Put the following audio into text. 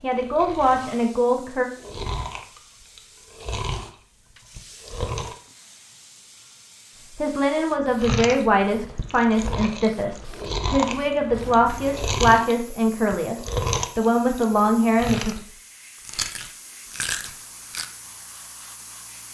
He had a gold watch and a gold curve. His linen was of the very whitest, finest, and stiffest. His wig of the glossiest, blackest, and curliest. The one with the long hair and the